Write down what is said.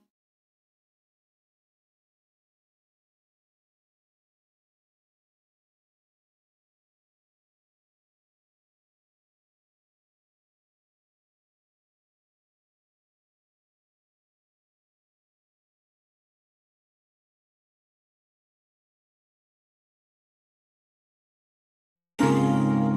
(no speech)